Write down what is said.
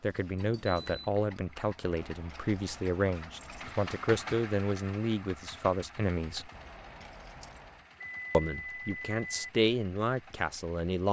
There could be no doubt that all had been calculated and previously arranged. Monte Cristo then was in league with his father's enemies. "Woman, you can't stay in my castle any longer.